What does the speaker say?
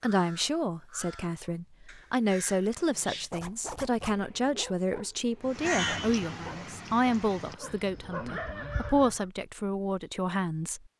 "And I am sure," said Catherine, "I know so little of such things that I cannot judge whether it was cheap or dear." "Oh, your Highness, I am Baldos, the goat hunter, a poor subject for reward at your hands.